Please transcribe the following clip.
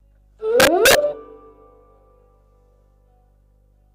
(no speech)